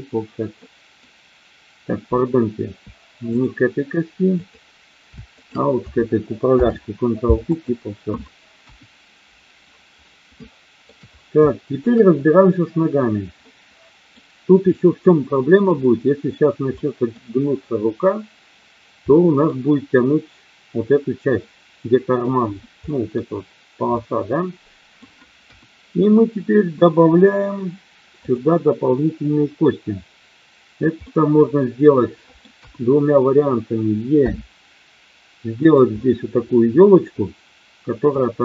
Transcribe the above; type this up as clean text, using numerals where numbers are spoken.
pardon, nu câte că știu. Auzi câte cu prăleașcă când s-au pic просто. Так, теперь разбираемся с ногами. Тут еще в чем проблема будет. Если сейчас начнет гнуться рука, то у нас будет тянуть вот эту часть, где карман. Ну, вот эта вот полоса, да? И мы теперь добавляем сюда дополнительные кости. Это можно сделать двумя вариантами. Сделать здесь вот такую елочку, которая